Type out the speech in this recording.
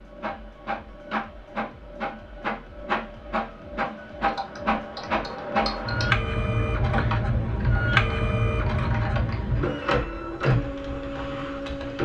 (no speech)